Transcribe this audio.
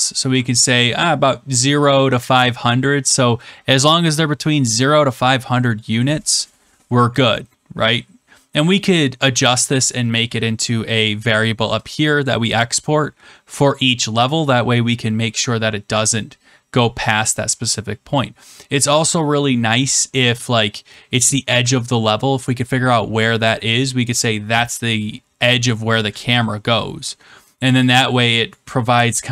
So we can say about 0 to 500. So as long as they're between 0 to 500 units, we're good, right? And we could adjust this and make it into a variable up here that we export for each level. That way we can make sure that it doesn't go past that specific point. It's also really nice if like it's the edge of the level. If we could figure out where that is, we could say that's the edge of where the camera goes. And then that way it provides